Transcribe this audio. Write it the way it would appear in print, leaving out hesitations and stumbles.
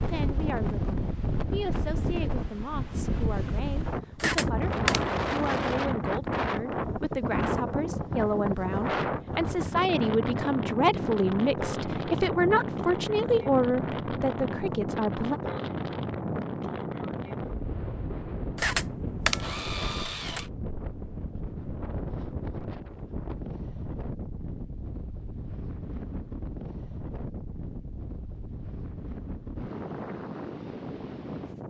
When we are little, we associate with the moths, who are gray, with the butterflies, who are blue and gold colored, with the grasshoppers, yellow and brown, and society would become dreadfully mixed if it were not fortunately ordered that the crickets are